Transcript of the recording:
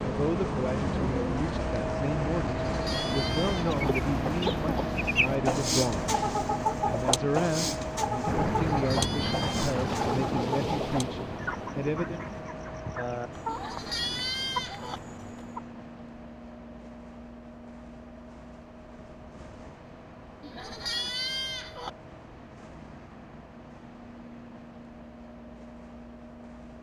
Although the Brighton trio reached that same morning, it was well known that he leaned much to the side of the Bronx, and Mazarin, requesting the Archbishop of Paris to make his nephew preach, had evidently